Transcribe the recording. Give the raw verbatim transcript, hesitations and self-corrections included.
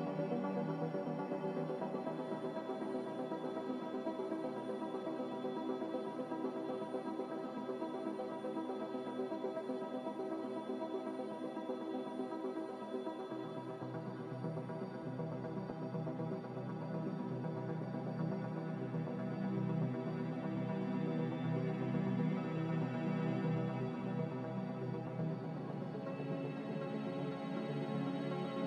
(no speech)